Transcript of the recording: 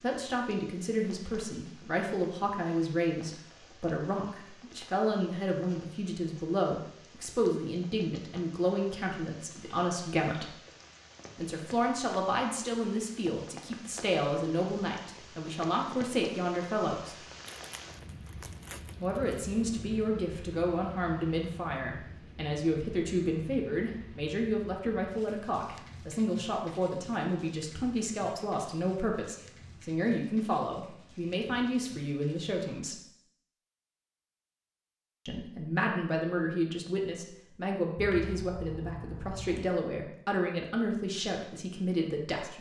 Without stopping to consider his person, the rifle of Hawkeye was raised, but a rock, which fell on the head of one of the fugitives below, exposed the indignant and glowing countenance of the honest Gamut. And Sir Florence shall abide still in this field to keep the stale as a noble knight, and we shall not forsake yonder fellows. However, it seems to be your gift to go unharmed amid fire, and as you have hitherto been favored, Major, you have left your rifle at a cock. A single shot before the time would be just 20 scalps lost to no purpose. Singer, you can follow. We may find use for you in the shoutings. And maddened by the murder he had just witnessed, Magua buried his weapon in the back of the prostrate Delaware, uttering an unearthly shout as he committed the dastardly